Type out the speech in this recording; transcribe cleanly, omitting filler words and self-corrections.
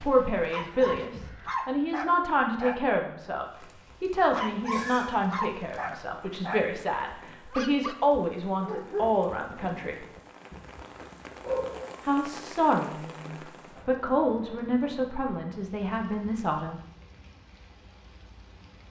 Poor Perry is bilious, and he has not time to take care of himself. He tells me he has not time to take care of himself, which is very sad, but he is always wanted all round the country." "How sorry I am! But colds were never so prevalent as they have been this autumn."